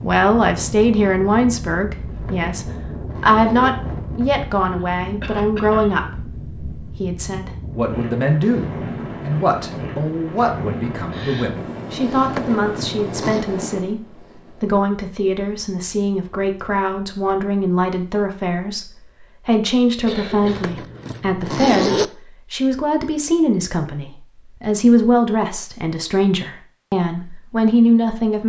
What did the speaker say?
Well, I've stayed here in Winesburg, yes. I've not yet gone away, but I'm growing up, he had said. What would the men do? And what would become of the women? She thought that the months she had spent in the city, the going to theaters and the seeing of great crowds wandering in lighted thoroughfares, had changed her profoundly. At the fair, she was glad to be seen in his company, as he was well dressed and a stranger. And when he knew nothing of